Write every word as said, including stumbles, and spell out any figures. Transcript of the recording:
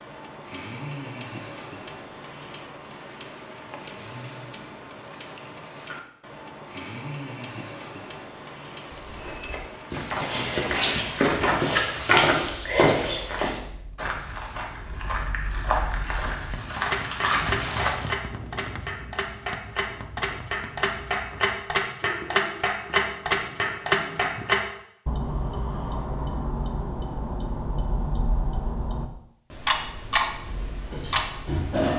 (no speech)